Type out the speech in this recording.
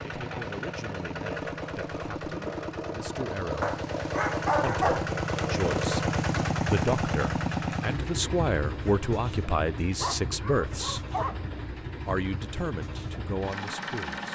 People originally meant that the captain, Mr. Arrow, Hunter, Joyce, the doctor, and the squire were to occupy these 6 berths. Are you determined to go on this cruise?